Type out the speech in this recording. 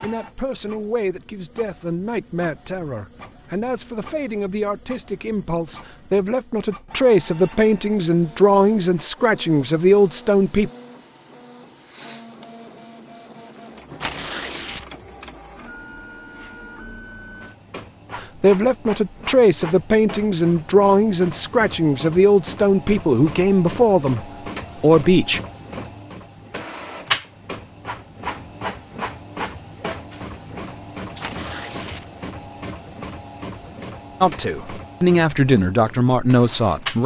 in that personal way that gives death a nightmare terror. And as for the fading of the artistic impulse, they have left not a trace of the paintings and drawings and scratchings of the old stone people. They have left not a trace of the paintings and drawings and scratchings of the old stone people who came before them. Or beach. Up to. Evening after dinner, Dr. Martineau sought